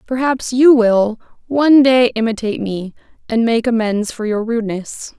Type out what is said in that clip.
Perhaps you will one day imitate me and make amends for your rudeness.